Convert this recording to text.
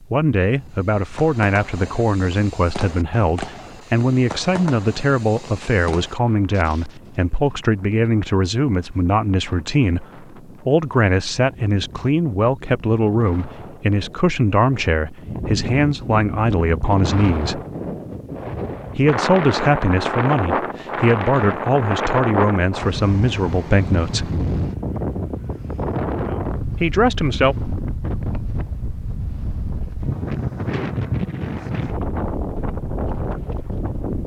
One day, about a fortnight after the coroner's inquest had been held, and when the excitement of the terrible affair was calming down and Polk Street beginning to resume its monotonous routine, Old Grannis sat in his clean, well-kept little room in his cushioned armchair, his hands lying idly upon his knees. He had sold his happiness for money. He had bartered all his tardy romance for some miserable banknotes. He dressed himself.